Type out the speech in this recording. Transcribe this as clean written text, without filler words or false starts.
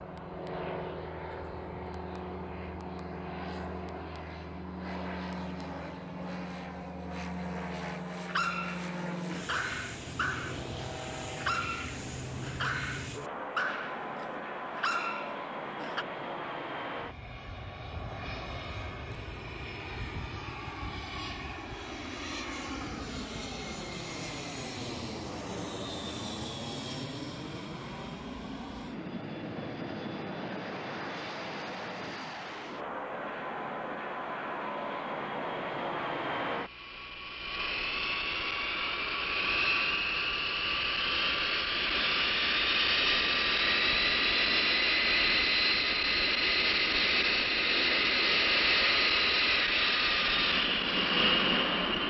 (no speech)